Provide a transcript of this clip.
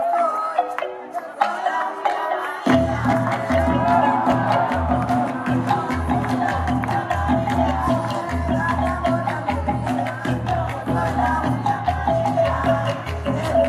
(no speech)